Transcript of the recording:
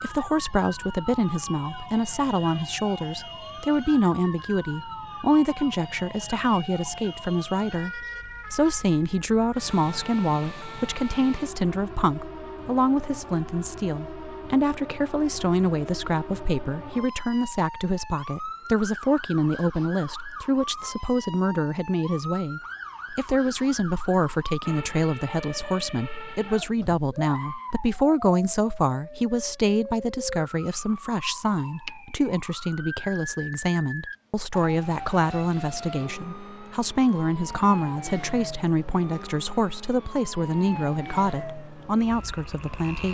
If the horse browsed with a bit in his mouth and a saddle on his shoulders, there would be no ambiguity, only the conjecture as to how he had escaped from his rider. So saying, he drew out a small skin wallet, which contained his tinder of punk, along with his flint and steel, and after carefully stowing away the scrap of paper, he returned the sack to his pocket. There was a forking in the open list through which the supposed murderer had made his way. If there was reason before for taking the trail of the Headless Horseman, it was redoubled now. But before going so far, he was stayed by the discovery of some fresh sign, too interesting to be carelessly examined. The whole story of that collateral investigation. How Spangler and his comrades had traced Henry Poindexter's horse to the place where the negro had caught it, on the outskirts of the plantation.